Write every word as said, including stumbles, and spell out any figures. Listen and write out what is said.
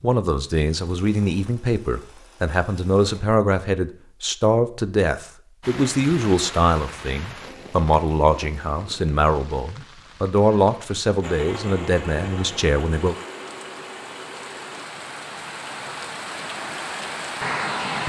One of those days I was reading the evening paper and happened to notice a paragraph headed, "Starved to Death." It was the usual style of thing. A model lodging house in Marylebone, a door locked for several days, and a dead man in his chair when they broke.